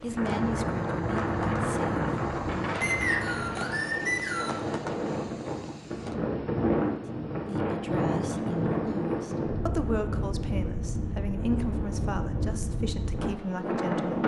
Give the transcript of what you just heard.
His manuscript will be quite safe. The address enclosed. What the world calls penniless, having an income from his father just sufficient to keep him like a gentleman.